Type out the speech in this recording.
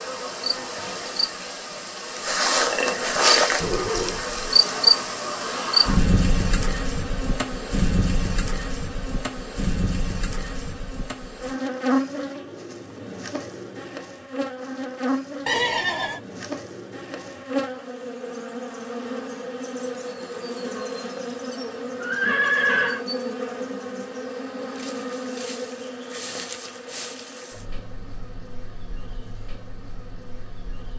(no speech)